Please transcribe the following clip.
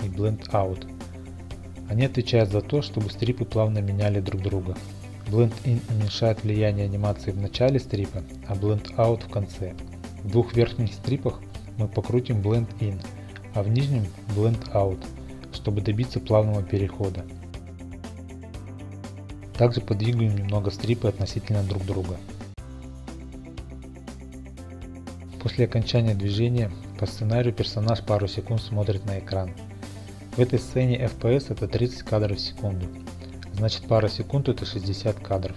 и Blend Out. Они отвечают за то, чтобы стрипы плавно меняли друг друга. Blend In уменьшает влияние анимации в начале стрипа, а Blend Out в конце. В двух верхних стрипах мы покрутим Blend In, а в нижнем Blend Out, чтобы добиться плавного перехода. Также подвигаем немного стрипы относительно друг друга. После окончания движения по сценарию персонаж пару секунд смотрит на экран. В этой сцене FPS это 30 кадров в секунду, значит пара секунд это 60 кадров.